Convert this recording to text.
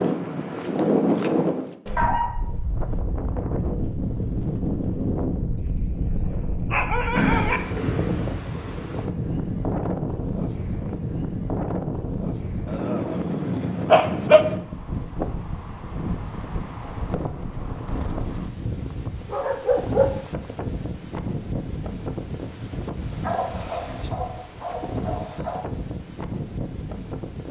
(no speech)